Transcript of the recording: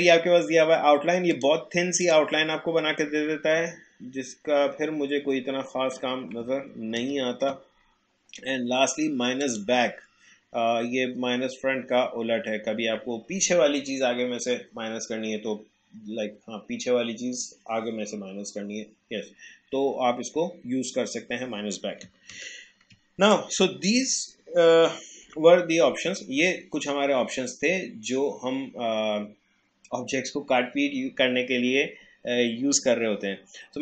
ये आपके पास दिया हुआ है आउटलाइन, ये बहुत थिन सी आउटलाइन आपको बना के दे देता है, जिसका फिर मुझे कोई इतना ख़ास काम नज़र नहीं आता। एंड लास्टली माइनस बैक, ये माइनस फ्रंट का उलट है। कभी आपको पीछे वाली चीज़ आगे में से माइनस करनी है तो हाँ पीछे वाली चीज़ आगे में से माइनस करनी है, यस, तो आप इसको यूज़ कर सकते हैं minus back. Now so these were the options, ये कुछ हमारे ऑप्शंस थे जो हम ऑब्जेक्ट्स को काट पीट करने के लिए यूज़ कर रहे होते हैं। तो